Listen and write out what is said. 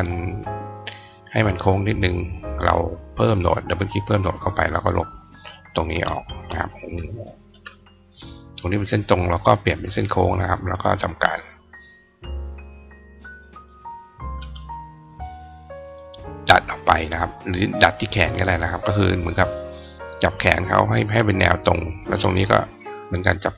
ให้มันโค้งนิดนึงเราเพิ่มโหนดดับเบิลคลิกเพิ่มโหนดเข้าไปแล้วก็ลบตรงนี้ออกนะครับตรงนี้เป็นเส้นตรงแล้วก็เปลี่ยนเป็นเส้นโค้งนะครับแล้วก็ทำการดัดออกไปนะครับหรือดัดที่แขนก็ได้นะครับก็คือเหมือนกับจับแขนเขาให้เป็นแนวตรงแล้วตรงนี้ก็เหมือนกันจับ